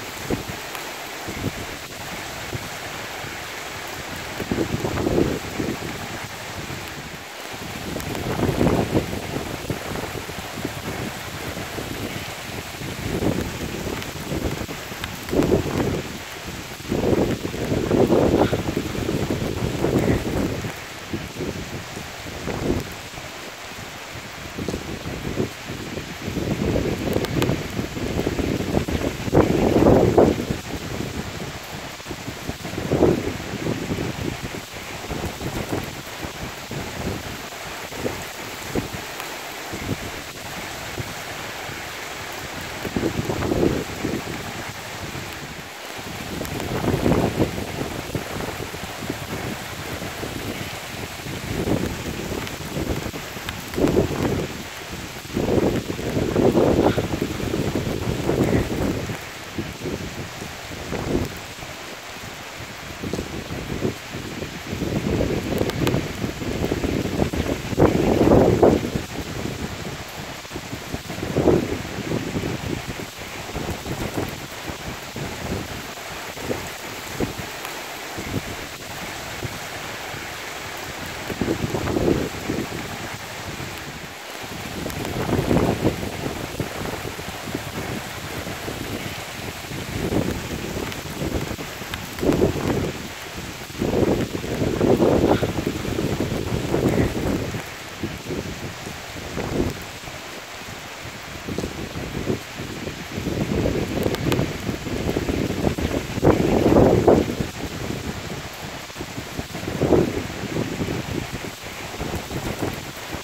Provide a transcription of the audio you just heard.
(no speech)